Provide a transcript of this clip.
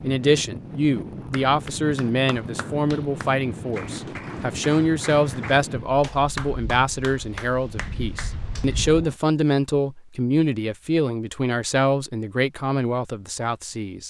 In addition, you, the officers and men of this formidable fighting force, have shown yourselves the best of all possible ambassadors and heralds of peace, and it showed the fundamental community of feeling between ourselves and the great Commonwealth of the South Seas.